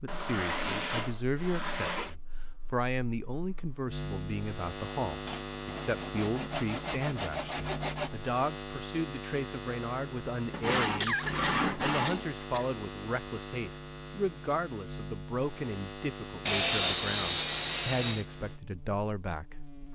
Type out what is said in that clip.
but seriously, I deserve your exception, for I am the only conversable being about the hall, except the old priest and Rashleigh. The dogs pursued the trace of Reynard with unerring instinct, and the hunters followed with reckless haste, regardless of the broken and difficult nature of the ground. I hadn't expected $1 back.